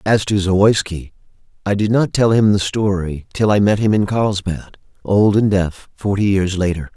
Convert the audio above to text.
As to Zawoyski, I did not tell him the story till I met him in Carlsbad, old and deaf, 40 years later.